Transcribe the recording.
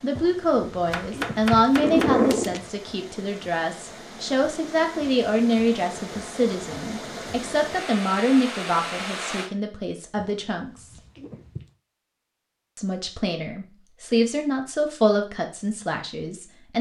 The Blue Coat Boys, and long may they have the sense to keep to their dress, show us exactly the ordinary dress of the citizen, except that the modern knickerbocker has taken the place of the trunks. It's much plainer. Sleeves are not so full of cuts and slashes,